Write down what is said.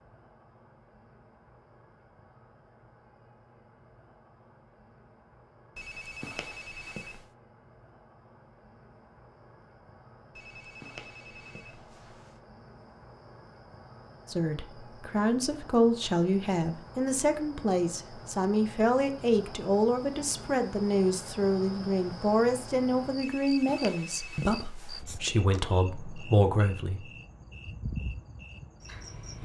Third, crowns of gold shall you have. In the second place, Sammy fairly ached all over to spread the news through the green forest and over the green meadows. But, she went on more gravely,